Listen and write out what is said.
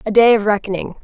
A day of reckoning.